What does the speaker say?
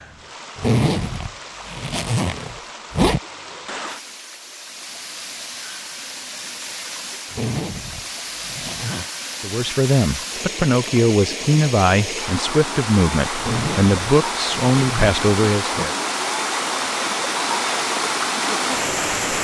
The worse for them, but Pinocchio was keen of eye and swift of movement, and the books only passed over his head.